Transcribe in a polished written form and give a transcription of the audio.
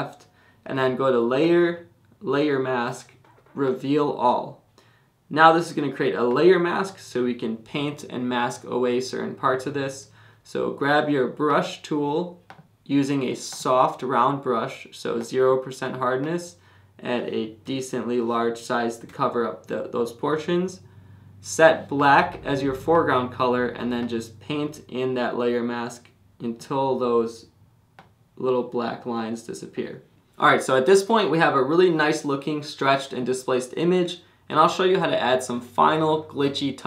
left, and then go to Layer, Layer Mask, Reveal All. Now this is going to create a layer mask so we can paint and mask away certain parts of this. So grab your brush tool using a soft round brush, so 0% hardness, and a decently large size to cover up those portions. Set black as your foreground color and then just paint in that layer mask until those little black lines disappear. Alright, so at this point we have a really nice looking stretched and displaced image, and I'll show you how to add some final glitchy touches.